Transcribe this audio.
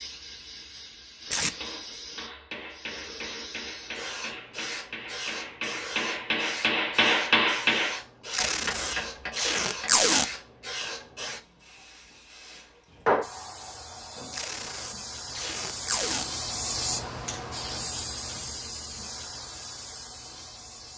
(no speech)